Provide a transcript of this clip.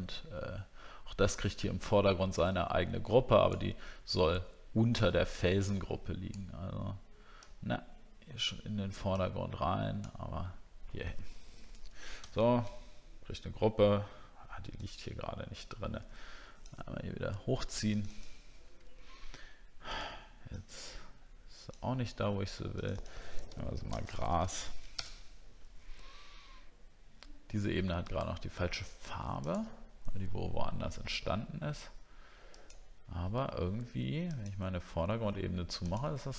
Und auch das kriegt hier im Vordergrund seine eigene Gruppe, aber die soll unter der Felsengruppe liegen. Also, na, hier schon in den Vordergrund rein, aber hier hin. So, kriegt eine Gruppe, die liegt hier gerade nicht drin. Aber hier wieder hochziehen. Jetzt ist auch nicht da, wo ich sie will. Also mal Gras. Diese Ebene hat gerade noch die falsche Farbe, weil die woanders entstanden ist. Aber irgendwie, wenn ich meine Vordergrundebene zumache, ist das